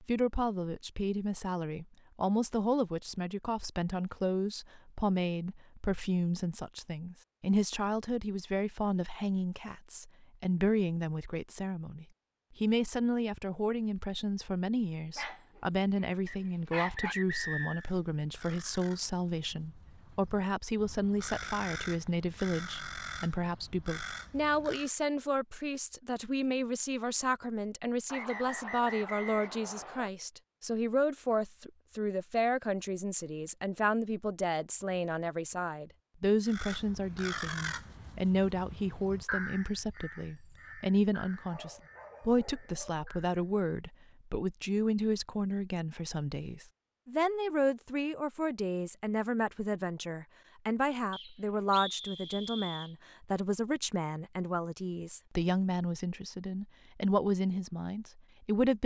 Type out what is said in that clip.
Fyodor Pavlovitch paid him a salary, almost the whole of which Smerdyakov spent on clothes, pomade, perfumes, and such things. In his childhood he was very fond of hanging cats, and burying them with great ceremony. He may suddenly, after hoarding impressions for many years, abandon everything and go off to Jerusalem on a pilgrimage for his soul's salvation. Or perhaps he will suddenly set fire to his native village, and perhaps do both. Now will you send for a priest that we may receive our sacrament and receive the blessed body of our Lord Jesus Christ. So he rode forth through the fair countries and cities, and found the people dead, slain on every side. Those impressions are dear to him, and no doubt he hoards them imperceptibly, and even unconsciously. Boy took the slap without a word, but withdrew into his corner again for some days. Then they rode 3 or 4 days, and never met with adventure, and by hap they were lodged with a gentleman, that was a rich man, and well at ease. The young man was interested in, and what was in his mind? It would have